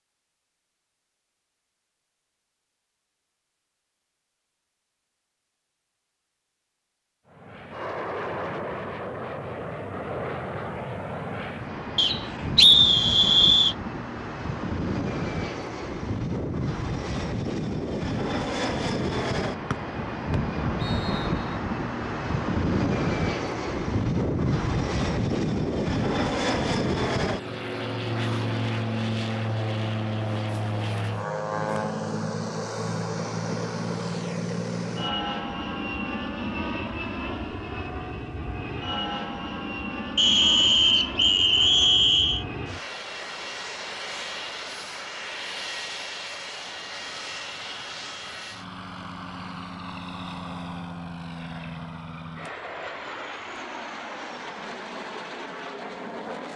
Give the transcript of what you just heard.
(no speech)